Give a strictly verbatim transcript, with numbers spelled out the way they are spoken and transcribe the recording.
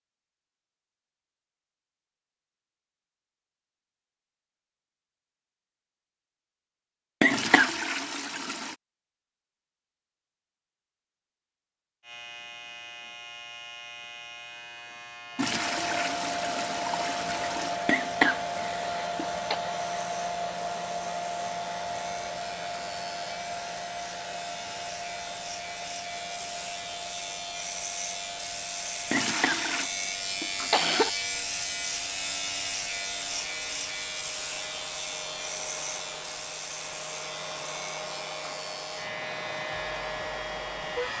(no speech)